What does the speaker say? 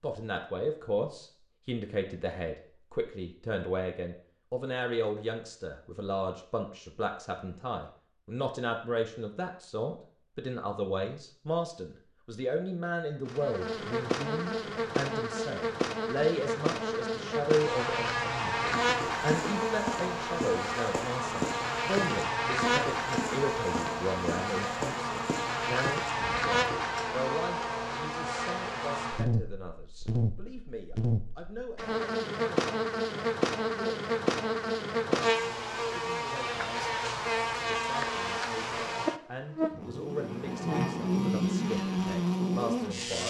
Not in that way, of course. He indicated the head, quickly turned away again, of an airy old youngster with a large bunch of black satin tie. Not in admiration of that sort, but in other ways. Marston was the only man in the world between him and himself lay as much as the shadow of a hand. And even that faint shadow was now passing. Formerly, this habit had irritated one man in constant. Now it's controlled. Well, life uses some of us better than others. Believe me, I've no and was already mixing himself with another stick. Marston inquired.